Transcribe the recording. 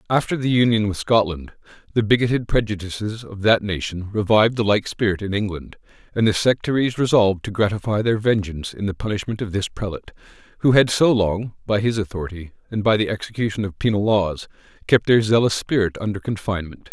After the union with Scotland, the bigoted prejudices of that nation revived the like spirit in England, and the sectaries resolved to gratify their vengeance in the punishment of this prelate, who had so long, by his authority, and by the execution of penal laws, kept their zealous spirit under confinement.